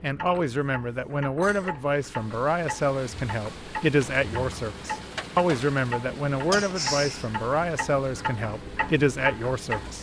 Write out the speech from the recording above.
And always remember that when a word of advice from Bariah Sellers can help, it is at your service. Always remember that when a word of advice from Bariah Sellers can help, it is at your service.